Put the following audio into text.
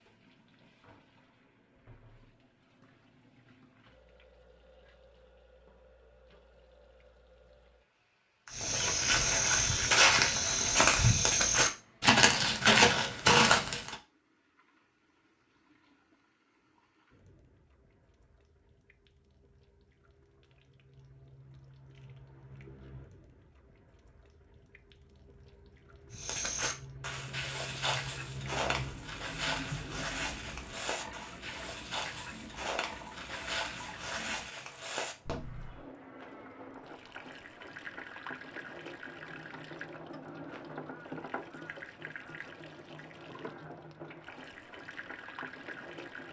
(no speech)